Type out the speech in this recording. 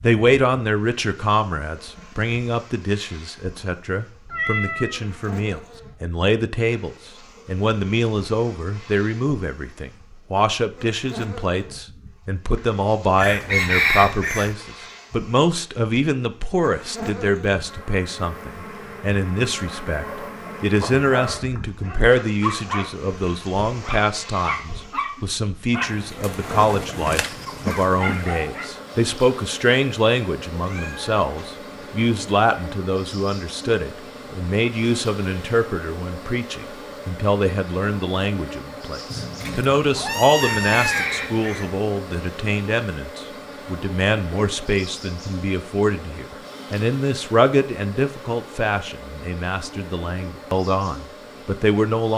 They wait on their richer comrades, bringing up the dishes, etc., from the kitchen for meals, and lay the tables. And when the meal is over, they remove everything, wash up dishes and plates, and put them all by in their proper places. But most of even the poorest did their best to pay something, and in this respect, it is interesting to compare the usages of those long past times with some features of the college life of our own days. They spoke a strange language among themselves, used Latin to those who understood it, and made use of an interpreter when preaching, until they had learned the language of the place. To notice, all the monastic schools of old that attained eminence would demand more space than can be afforded here, and in this rugged and difficult fashion they mastered the language, held on, but they were no longer